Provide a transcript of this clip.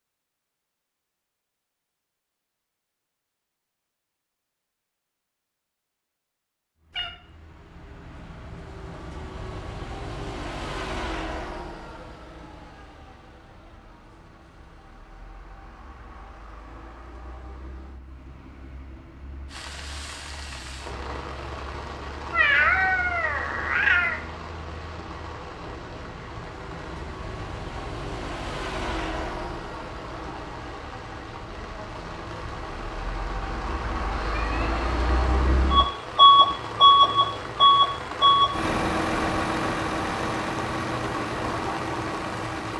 (no speech)